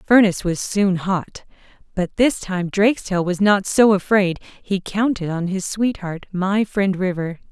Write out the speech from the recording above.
furnace was soon hot. But this time Drakestail was not so afraid. He counted on his sweetheart, my friend River,